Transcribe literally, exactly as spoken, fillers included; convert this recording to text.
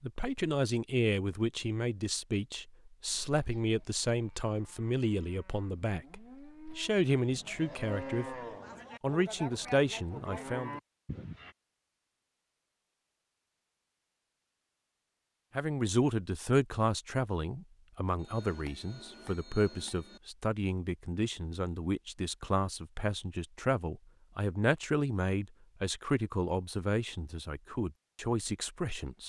The patronising air with which he made this speech, slapping me at the same time familiarly upon the back, showed him in his true character of... On reaching the station, I found... Having resorted to third-class travelling, among other reasons, for the purpose of studying the conditions under which this class of passengers travel, I have naturally made as critical observations as I could, choice expressions